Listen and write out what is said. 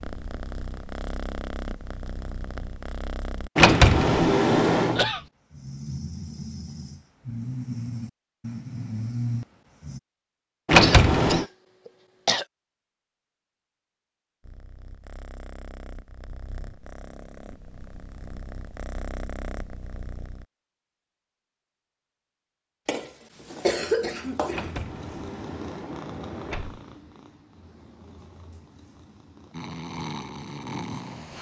(no speech)